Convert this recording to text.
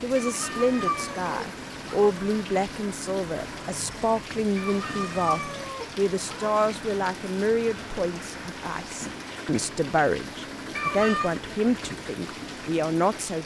It was a splendid sky, all blue, black and silver, a sparkling wintry vault, where the stars were like a myriad points of ice. Mr. Burridge, I don't want him to think we are not so